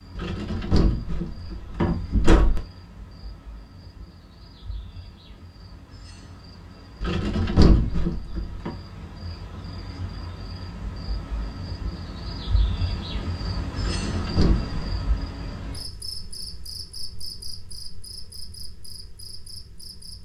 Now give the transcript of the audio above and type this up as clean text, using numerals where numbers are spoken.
(no speech)